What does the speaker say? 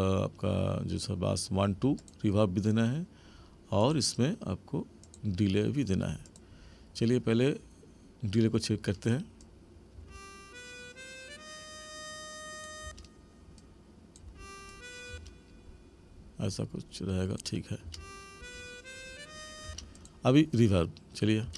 आपका जो बस 1-2 रिवर्ब भी देना है और इसमें आपको डिले भी देना है। चलिए पहले डिले को चेक करते हैं। ऐसा कुछ रहेगा, ठीक है। अभी रिवर्ब, चलिए